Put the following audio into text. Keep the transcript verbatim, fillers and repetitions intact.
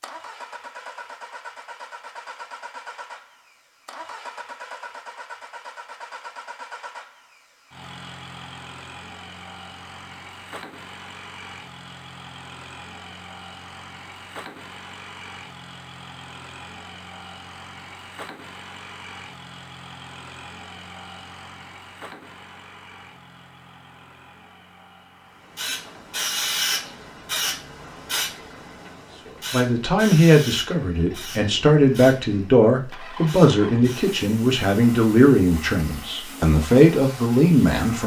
By the time he had discovered it and started back to the door, the buzzer in the kitchen was having delirium tremens, and the fate of the lean man from